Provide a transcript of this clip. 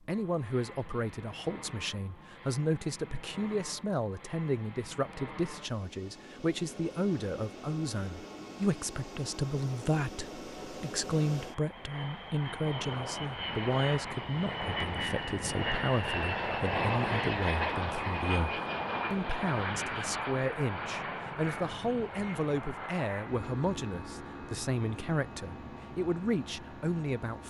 Anyone who has operated a Holtz machine has noticed a peculiar smell attending the disruptive discharges, which is the odour of ozone. "You expect us to believe that?" exclaimed Breton incredulously. The wires could not have been affected so powerfully in any other way than through the earth. £10 to the square inch, and if the whole envelope of air were homogeneous, the same in character, it would reach only about